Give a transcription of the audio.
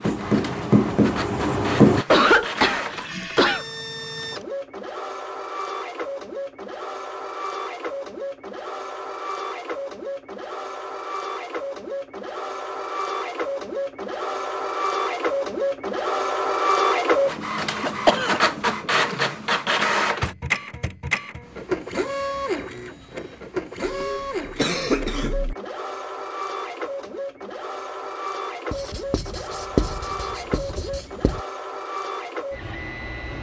(no speech)